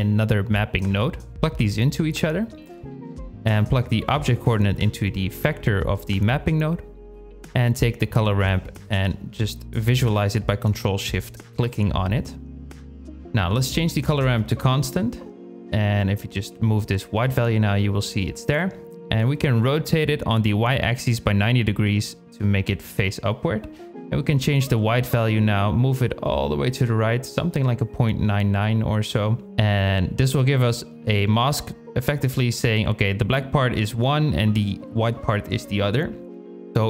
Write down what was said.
another mapping node, plug these into each other, and plug the object coordinate into the vector of the mapping node, and take the color ramp and just visualize it by Control-Shift clicking on it. Now let's change the color ramp to constant, and if you just move this white value now, you will see it's there, and we can rotate it on the y-axis by 90 degrees to make it face upward. And we can change the white value now, move it all the way to the right, something like a 0.99 or so. And this will give us a mask effectively saying, okay, the black part is one and the white part is the other. So